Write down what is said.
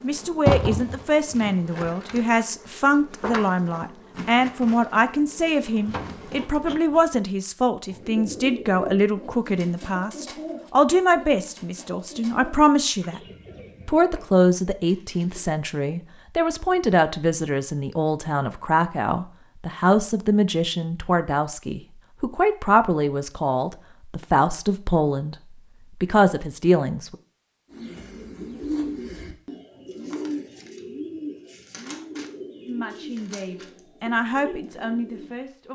Mr. Ware isn't the first man in the world who has funked the limelight, and from what I can see of him, it probably wasn't his fault if things did go a little crooked in the past. I'll do my best, Miss Dalstan, I promise you that. Toward the close of the 18th century, there was pointed out to visitors in the old town of Krakow the house of the magician Twardowski, who quite properly was called the Faust of Poland, because of his dealings with much indeed, and I hope it's only the first